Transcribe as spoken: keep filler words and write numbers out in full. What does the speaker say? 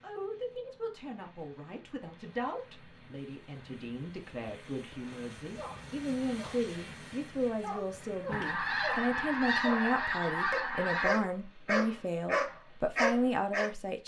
Oh, the things will turn out all right, without a doubt, Lady Enterdean declared good-humouredly. Even you and Quiddy, youthful as you will still be, can attend my coming out party in a barn when we fail, but finally out of our sight